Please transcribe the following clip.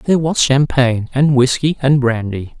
There was champagne and whiskey and brandy.